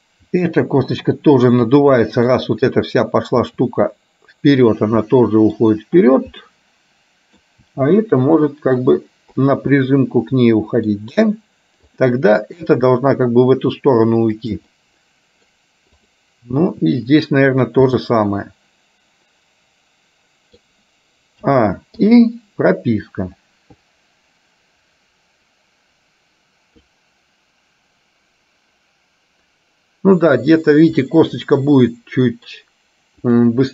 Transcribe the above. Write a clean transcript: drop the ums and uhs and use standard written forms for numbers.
Эта косточка тоже надувается, раз вот эта вся пошла штука вперед, она тоже уходит вперед. А это может как бы на прижимку к ней уходить, да? Тогда это должна как бы в эту сторону уйти. Ну и здесь, наверное, то же самое. И прописка. Ну да, где-то, видите, косточка будет чуть быстрее.